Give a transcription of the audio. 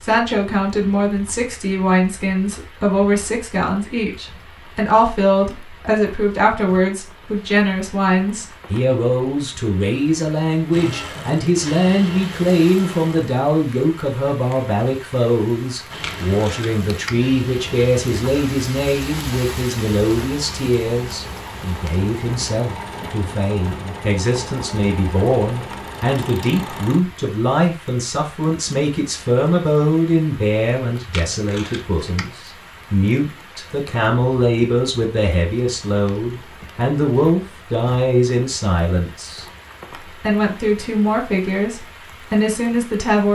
Sancho counted more than 60 wineskins of over 6 gallons each, and all filled, as it proved afterwards, with generous wines. He arose to raise a language, and his land reclaim from the dull yoke of her barbaric foes, watering the tree which bears his lady's name with his melodious tears. He gave himself to fame. Existence may be born, and the deep root of life and sufferance make its firm abode in bare and desolated bosoms. Mute the camel labours with the heaviest load, and the wolf dies in silence. And went through 2 more figures, and as soon as the tabor